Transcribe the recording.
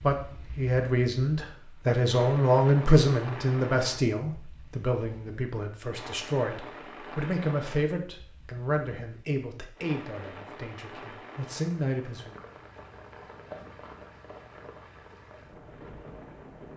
But he had reasoned that his own long imprisonment in the Bastille, the building the people had first destroyed, would make him a favorite and render him able to aid Darnley if danger came. Let's sing Night of his Finger.